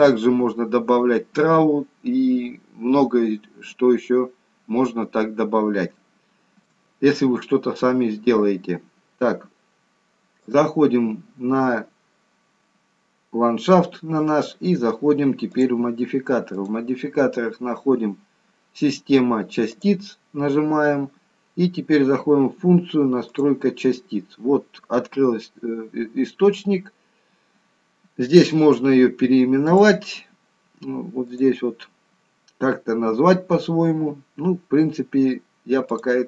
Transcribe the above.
Также можно добавлять траву и многое что еще можно так добавлять, если вы что-то сами сделаете. Так, заходим на ландшафт на наш и заходим теперь в модификатор. В модификаторах находим система частиц, нажимаем и теперь заходим в функцию настройка частиц. Вот открылся источник. Здесь можно ее переименовать, вот здесь вот как-то назвать по-своему. Ну, в принципе, я пока